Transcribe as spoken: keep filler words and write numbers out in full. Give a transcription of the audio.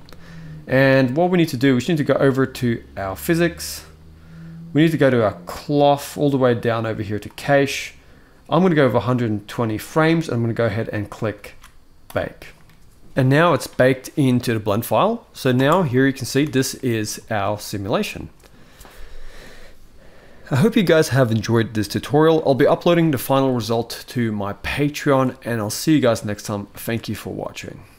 And what we need to do, we just need to go over to our physics. We need to go to our cloth all the way down over here to cache. I'm going to go over one hundred twenty frames. And I'm going to go ahead and click bake. And now it's baked into the blend file. So now here you can see this is our simulation. I hope you guys have enjoyed this tutorial. I'll be uploading the final result to my Patreon and I'll see you guys next time. Thank you for watching.